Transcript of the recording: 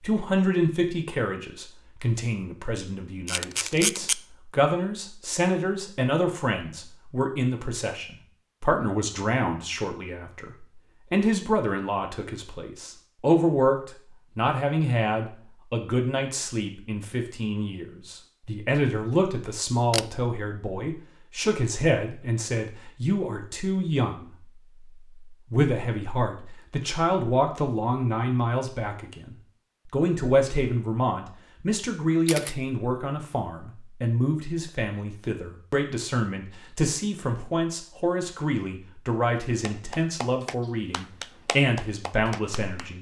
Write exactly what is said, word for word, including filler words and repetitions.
two hundred fifty carriages containing the President of the United States, governors, senators, and other friends were in the procession. Partner was drowned shortly after, and his brother-in-law took his place, overworked, not having had a good night's sleep in fifteen years. The editor looked at the small tow-haired boy, shook his head, and said, "You are too young." With a heavy heart, the child walked the long nine miles back again. Going to West Haven, Vermont, Mister Greeley obtained work on a farm and moved his family thither. Great discernment to see from whence Horace Greeley derived his intense love for reading and his boundless energy.